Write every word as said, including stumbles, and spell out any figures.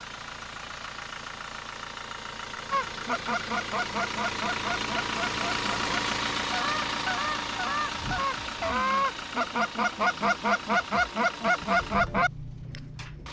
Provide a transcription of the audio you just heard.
(no speech)